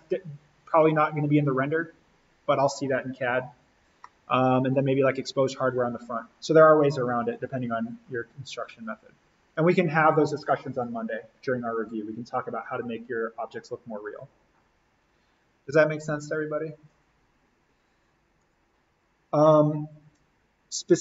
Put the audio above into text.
probably not going to be in the render, but I'll see that in CAD. And then maybe like expose hardware on the front. So there are ways around it depending on your construction method. And we can have those discussions on Monday during our review. We can talk about how to make your objects look more real. Does that make sense to everybody?